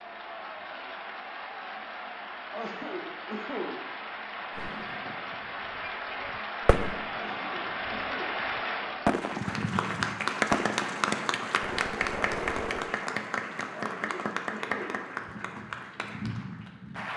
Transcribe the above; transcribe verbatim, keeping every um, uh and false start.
(no speech)